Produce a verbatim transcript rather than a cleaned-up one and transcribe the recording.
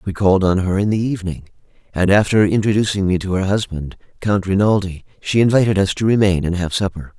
We called on her in the evening, and after introducing me to her husband, Count Rinaldi, she invited us to remain and have supper.